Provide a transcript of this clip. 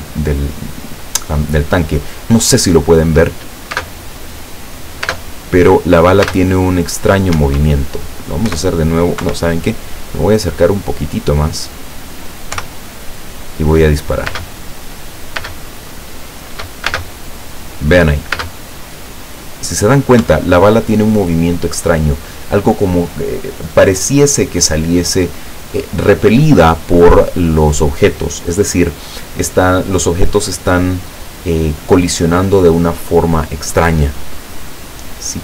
del tanque. No sé si lo pueden ver, pero la bala tiene un extraño movimiento. Lo vamos a hacer de nuevo. No, ¿saben qué? Me voy a acercar un poquitito más y voy a disparar. Vean ahí. Si se dan cuenta, la bala tiene un movimiento extraño, algo como pareciese que saliese repelida por los objetos, es decir, los objetos están colisionando de una forma extraña. Si